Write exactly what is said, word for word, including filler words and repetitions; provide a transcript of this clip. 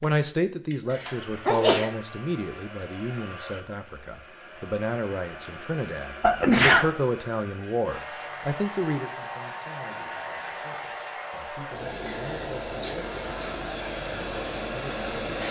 When I state that these lectures were followed almost immediately by the Union of South Africa, the banana riots in Trinidad, and the Turco-Italian War, I think the reader can find some idea of the purpose and people that were more closely affected by them, and thus can better distinguish